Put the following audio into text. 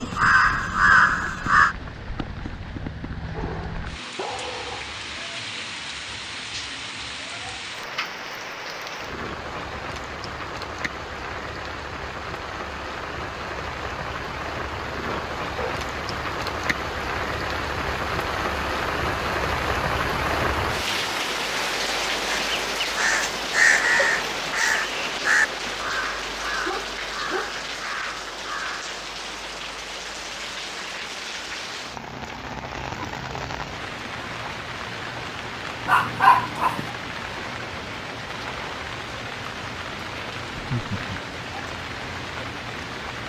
(no speech)